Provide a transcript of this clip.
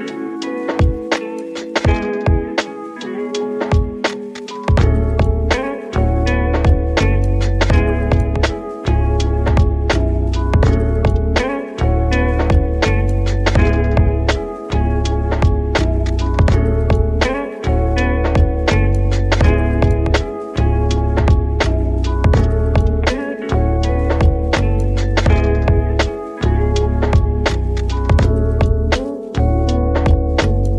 (no speech)